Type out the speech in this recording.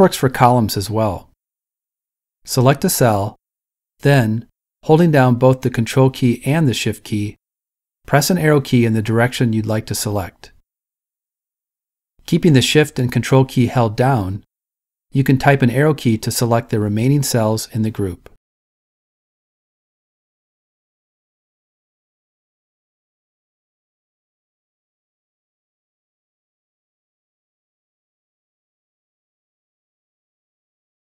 works for columns as well. Select a cell, then, holding down both the Control key and the Shift key, press an arrow key in the direction you'd like to select. Keeping the Shift and Control key held down, you can type an arrow key to select the remaining cells in the group.